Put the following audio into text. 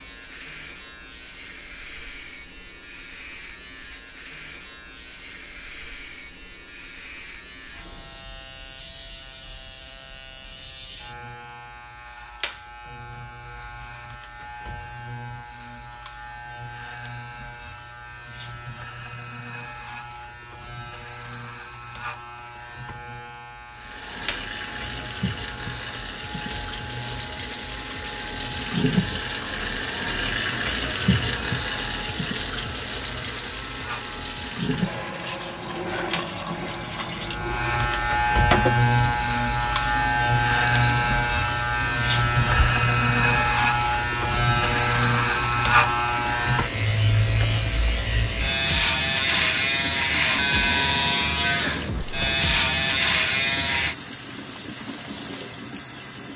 (no speech)